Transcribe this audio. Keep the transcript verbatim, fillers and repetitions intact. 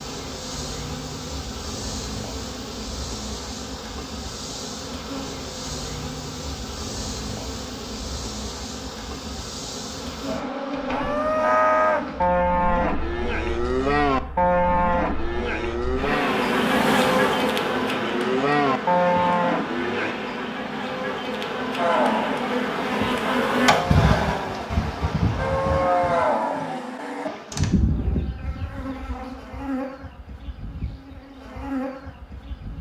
(no speech)